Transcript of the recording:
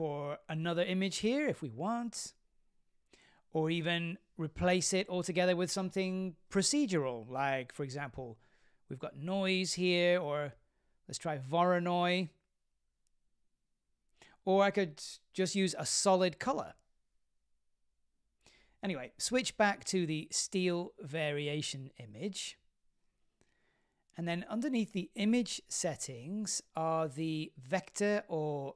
or another image here if we want, or even replace it altogether with something procedural, like, for example, we've got noise here, or let's try Voronoi. Or I could just use a solid color. Anyway, switch back to the steel variation image. And then underneath the image settings are the vector or